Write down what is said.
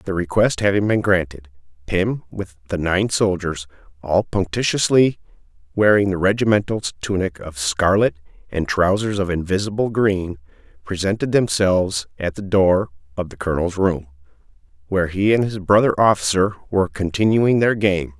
The request having been granted, Tim, with the 9 soldiers, all punctiliously wearing the regimental tunic of scarlet and trousers of invisible green, presented themselves at the door of the colonel's room, where he and his brother officer were continuing their game.